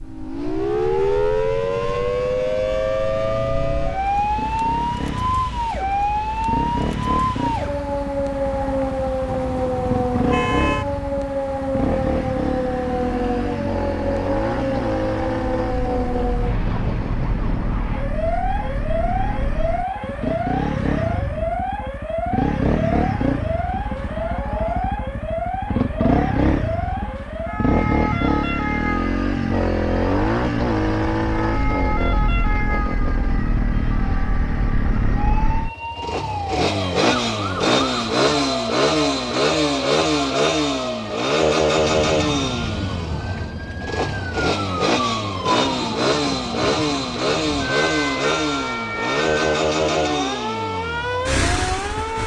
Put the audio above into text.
(no speech)